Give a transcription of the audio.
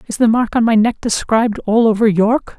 Is the mark on my neck described all over York?